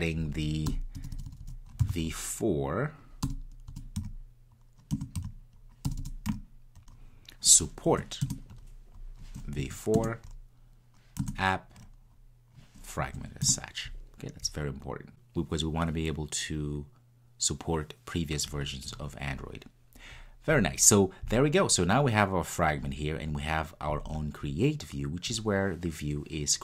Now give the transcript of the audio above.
the V4 support, V4 app fragment as such. Okay, that's very important because we want to be able to support previous versions of Android. Very nice. So there we go. So now we have our fragment here, and we have our own create view, which is where the view is